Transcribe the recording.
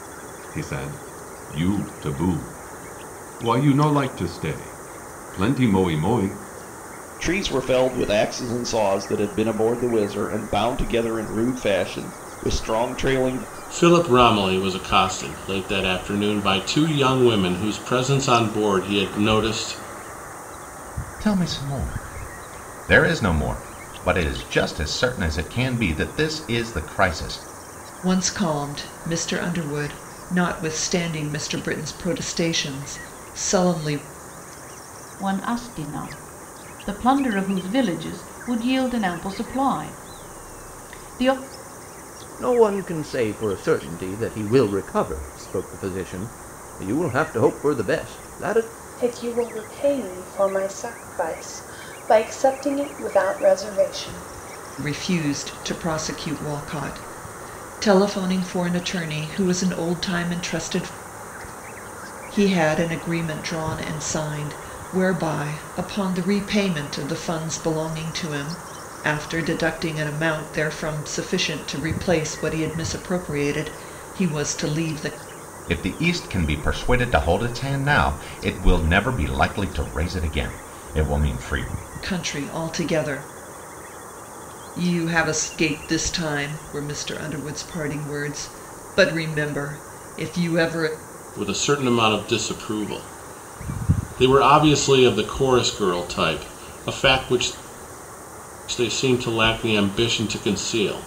he said. "You, Taboo. Why you no like to stay? Plenty moi. Trees were felled with axes and saws that had been aboard the Whizzer and bound together in rude fashion with strong trailing... Philip Romilly was accosted late that afternoon by two young women whose presence on board he had noticed. "Tell me some more." "There is no more, but it is just as certain as it can be that this is the crisis." Once calmed, Mr. Underwood, notwithstanding Mr. Britton's protestations, sullenly... "One Astina, the plunder of whose villages would yield an ample supply. No one can say for a certainty that he will recover," spoke the physician. "You will have to hope for the best. If you will repay me for my sacrifice by accepting it without reservation." Refused to prosecute Walcott, telephoning for an attorney who was an old-time and trusted. He had an agreement drawn and signed, whereby, upon the repayment of the funds belonging to him, after deducting an amount therefrom sufficient to replace what he had misappropriated, he was to leave the... "If the East can be persuaded to hold its hand now, it will never be likely to raise it again. It will mean freedom." "Country altogether." "You have escaped this time," were Mr. Underwood's parting words. "But remember, if you ever..." With a certain amount of disapproval. They were obviously of the chorus girl type, a fact which they seemed to lack the ambition to conceal.